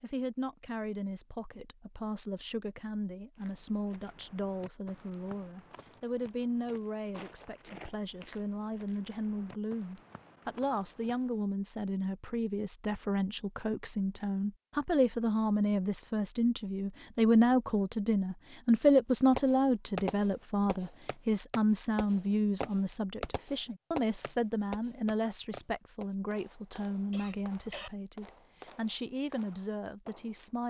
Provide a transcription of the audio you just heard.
If he had not carried in his pocket a parcel of sugar candy and a small Dutch doll for little Laura, there would have been no ray of expected pleasure to enliven the general gloom. At last the younger woman said in her previous deferential coaxing tone: Happily for the harmony of this first interview, they were now called to dinner, and Philip was not allowed to develop farther his unsound views on the subject of fishing. "Well, miss," said the man, in a less respectful and grateful tone than Maggie anticipated, and she even observed that he smiled